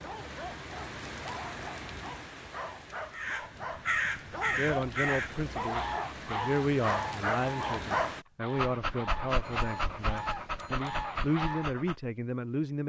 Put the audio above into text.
Scared on general principles, but here we are, alive and kicking, and we ought to feel powerful thankful for that. I mean, losing them and retaking them and losing them